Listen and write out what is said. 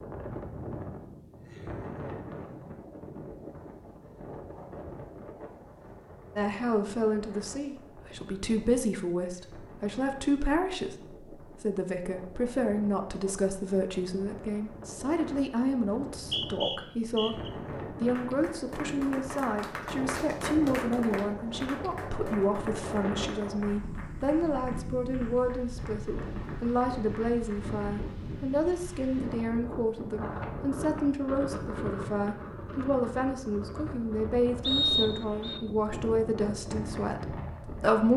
The hound fell into the sea. I shall be too busy for whist. I shall have 2 parishes, said the vicar, preferring not to discuss the virtues of that game. Decidedly, I am an old stork, he thought. The young growths are pushing me aside. She respects you more than anyone, and she would not put you off with fun as she does me. Then the lads brought in wood and split it, and lighted a blazing fire, and others skinned the deer and quartered them, and set them to roast before the fire, and while the venison was cooking they bathed in the surgeon and washed away the dust and sweat of